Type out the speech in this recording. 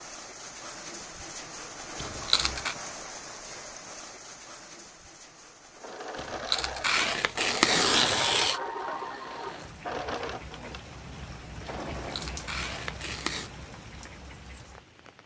(no speech)